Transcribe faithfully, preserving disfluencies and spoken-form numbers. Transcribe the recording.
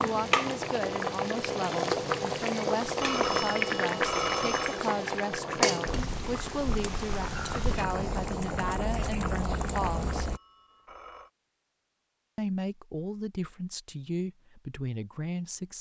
The walking is good and almost level, and from the west end of Clouds Rest take the Clouds Rest Trail, which will lead direct to the valley by the Nevada and Vernal Falls. It may make all the difference to you between a grand success